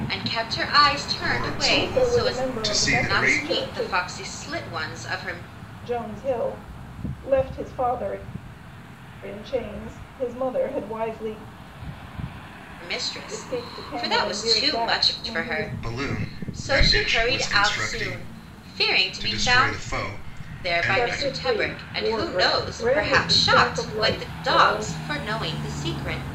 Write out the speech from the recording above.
and kept her eyes turned away so as to see not to meet the foxy slit ones of her. Jones Hill left his father in chains. His mother had wisely mistress, for that was too much for her. So she hurried out soon, fearing to be found there by Mr. Tebrick, and who knows, perhaps shocked like the dogs for knowing the secret.